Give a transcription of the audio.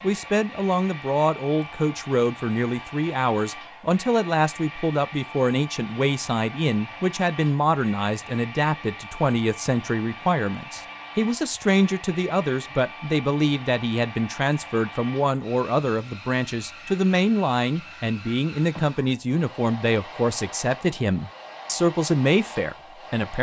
We sped along the broad old coach road for nearly 3 hours, until at last we pulled up before an ancient wayside inn which had been modernized and adapted to 20th century requirements. He was a stranger to the others, but they believed that he had been transferred from one or other of the branches to the main line, and being in the company's uniform, they of course accepted him. Circles in Mayfair, and apparently